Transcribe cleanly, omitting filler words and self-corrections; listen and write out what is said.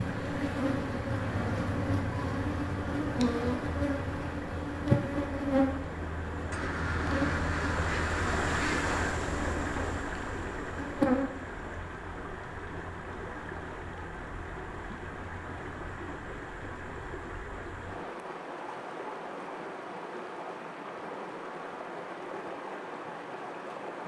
(no speech)